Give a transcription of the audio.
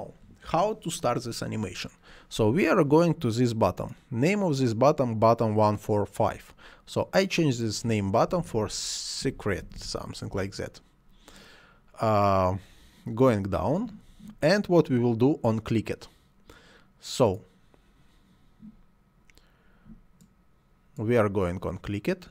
how to start this animation. So we are going to this button. Name of this button, button 145. So I change this name button for secret, something like that. Going down, and what we will do on click it. So we are going on click it,